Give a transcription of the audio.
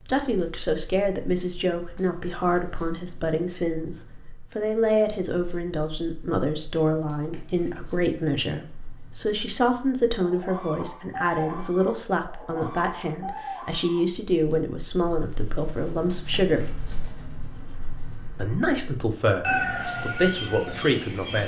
Duffy looked so scared that Mrs. Joe could not be hard upon his budding sins, for they lay at his over-indulgent mother's door-line in a great measure. So she softened the tone of her voice, and added, with a little slap on the fat hand, as she used to do when it was small enough to pilfer lumps of sugar, "A nice little fir!" But this was what the tree could not bear